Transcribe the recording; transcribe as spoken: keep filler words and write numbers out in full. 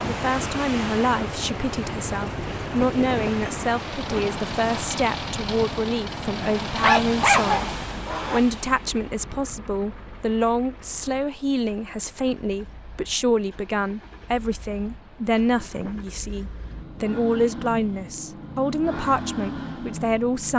For the first time in her life she pitied herself, not knowing that self-pity is the first step toward relief from overpowering sorrow. When detachment is possible, the long, slow healing has faintly but surely begun. Everything, then nothing, you see, then all is blindness. Holding the parchment which they had all signed